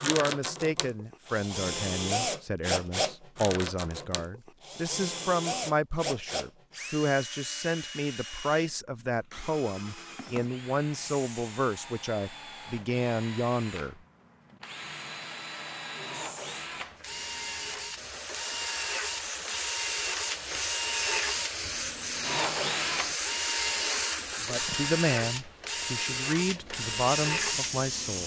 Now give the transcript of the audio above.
You are mistaken, friend D'Artagnan, said Aramis, always on his guard. This is from my publisher, who has just sent me the price of that poem in one-syllable verse, which I began yonder. But to the man who should read to the bottom of my soul.